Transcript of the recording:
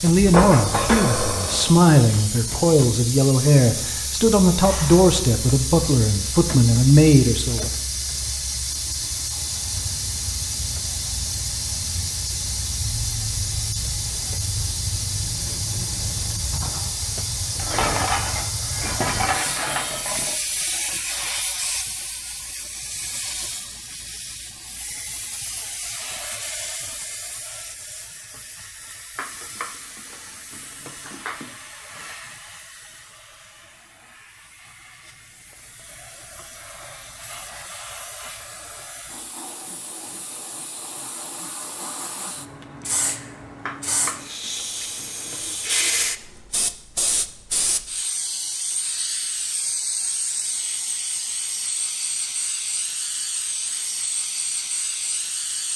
And Leonora, beautiful, smiling with her coils of yellow hair, stood on the top doorstep with a butler and footman and a maid or so.